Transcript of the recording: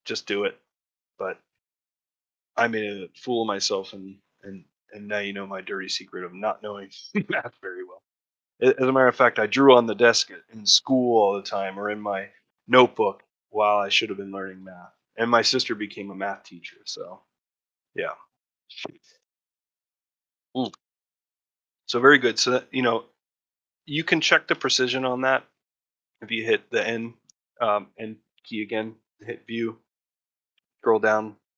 just do it. But I made a fool of myself, and now you know my dirty secret of not knowing math very well. As a matter of fact, I drew on the desk in school all the time, or in my notebook, while I should have been learning math. And my sister became a math teacher, so yeah. So very good. So that, you can check the precision on that if you hit the N key again, hit view, scroll down,